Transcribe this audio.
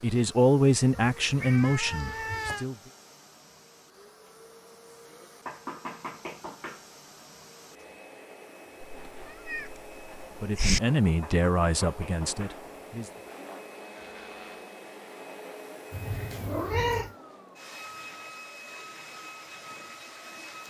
It is always in action and motion, still... But if an enemy dare rise up against it,